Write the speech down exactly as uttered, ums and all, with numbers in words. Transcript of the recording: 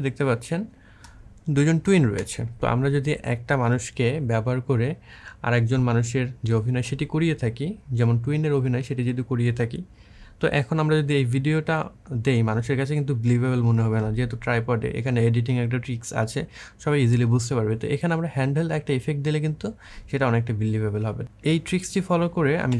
দেখতে পাচ্ছেন দুজন টুইন রয়েছে। তো আমরা যদি একটা মানুষকে ব্যবহার করে আরেকজন মানুষের যে অভিনয় সেটি করিয়ে থাকি, যেমন টুইনের অভিনয় সেটি যদি করিয়ে থাকি, তো এখন আমরা যদি এই ভিডিওটা দেই মানুষের কাছে কিন্তু বিলিভেবল মনে হবে না, যেহেতু ট্রাইপডে এখানে এডিটিং একটা ট্রিক্স আছে, সবাই ইজিলি বুঝতে পারবে। তো এখানে আমরা হ্যান্ডেল একটা এফেক্ট দিলে কিন্তু সেটা অনেকটা বিলিভেবল হবে। এই ট্রিক্সটি ফলো করে আমি